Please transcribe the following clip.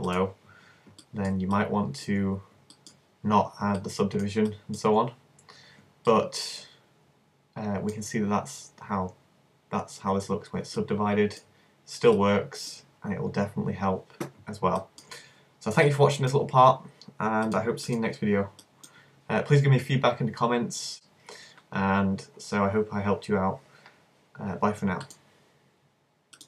below, then you might want to not add the subdivision and so on. But we can see that that's how this looks when it's subdivided. Still works, and it will definitely help as well. So thank you for watching this little part, and I hope to see you in the next video. Please give me feedback in the comments, and so I hope I helped you out. Bye for now.